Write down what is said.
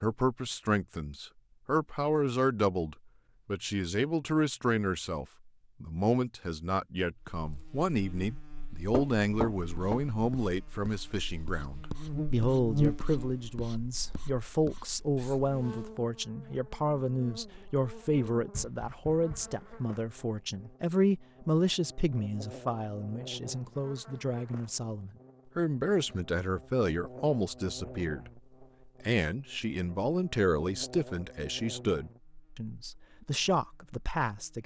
Her purpose strengthens. Her powers are doubled, but she is able to restrain herself. The moment has not yet come. One evening, the old angler was rowing home late from his fishing ground. Behold, your privileged ones, your folks overwhelmed with fortune, your parvenus, your favorites of that horrid stepmother Fortune. Every malicious pygmy is a file in which is enclosed the Dragon of Solomon. Her embarrassment at her failure almost disappeared, and she involuntarily stiffened as she stood. The shock of the past